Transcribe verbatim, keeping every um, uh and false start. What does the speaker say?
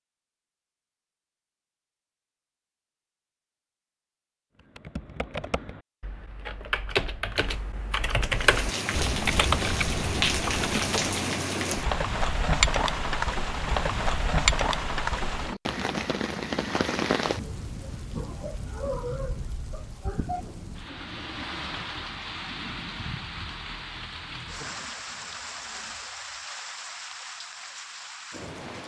(no speech)